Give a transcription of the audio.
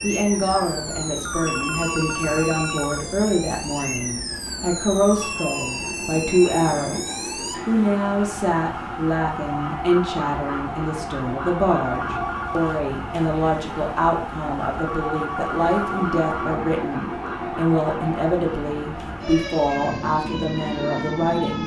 The Angareb and its burden had been carried on board early that morning at Korosko by 2 Arabs, who now sat laughing and chattering in the stern of the barge, story and the logical outcome of the belief that life and death are written and will inevitably befall after the manner of the writing.